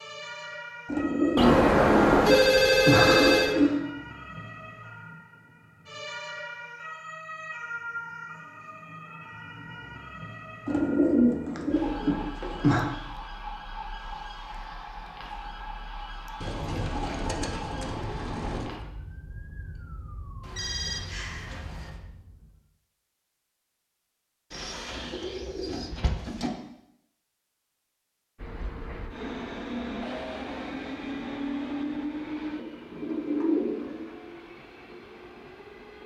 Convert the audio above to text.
(no speech)